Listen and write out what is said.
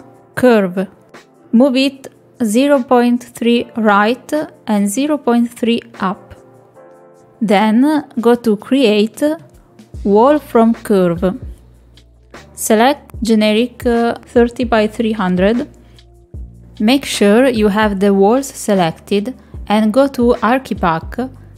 curve. Move it 0.3 right and 0.3 up. Then go to Create, Wall from Curve. Select generic 30 by 300. Make sure you have the walls selected and go to Archipack,